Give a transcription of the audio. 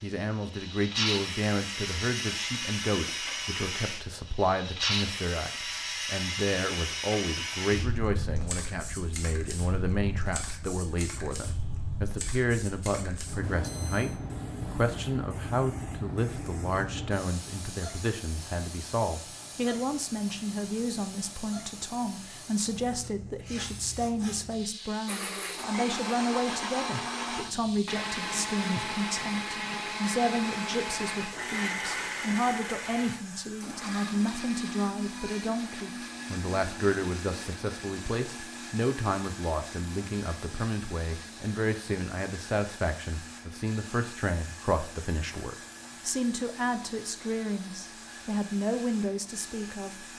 These animals did a great deal of damage to the herds of sheep and goats, which were kept to supply the commissariat, and there was always great rejoicing when a capture was made in one of the many traps that were laid for them. As the piers and abutments progressed in height, the question of how to lift the large stones into their positions had to be solved. He had once mentioned her views on this point to Tom, and suggested that he should stain his face brown, and they should run away together, but Tom rejected the scheme with contempt, observing that gypsies were thieves, and hardly got anything to eat, and had nothing to drive but a donkey. When the last girder was thus successfully placed, no time was lost in linking up the permanent way, and very soon I had the satisfaction of seeing the first train cross the finished work. It seemed to add to its dreariness. They had no windows to speak of,